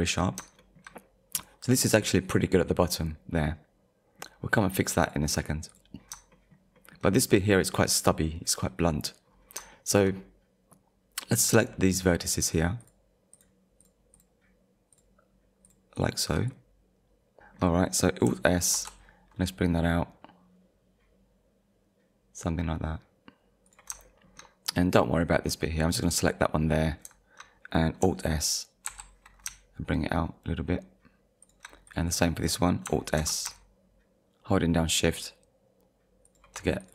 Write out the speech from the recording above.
sharp. So this is actually pretty good at the bottom there. We'll come and fix that in a second. But this bit here is quite stubby, it's quite blunt. So let's select these vertices here, like so. Alright, so Alt S, let's bring that out. Something like that. And don't worry about this bit here, I'm just going to select that one there and Alt S and bring it out a little bit. And the same for this one, Alt S, holding down Shift to get